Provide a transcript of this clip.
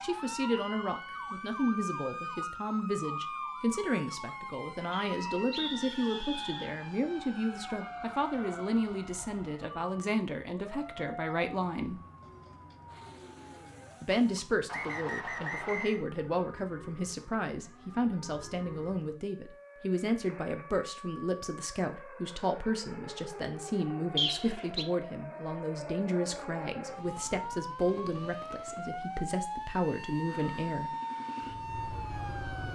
Chief was seated on a rock, with nothing visible but his calm visage, considering the spectacle with an eye as deliberate as if he were posted there merely to view the struggle. My father is lineally descended of Alexander and of Hector by right line. The band dispersed at the word, and before Hayward had well recovered from his surprise, he found himself standing alone with David. He was answered by a burst from the lips of the scout, whose tall person was just then seen moving swiftly toward him along those dangerous crags, with steps as bold and reckless as if he possessed the power to move in air.